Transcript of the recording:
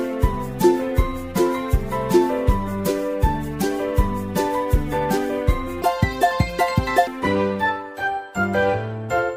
(no speech)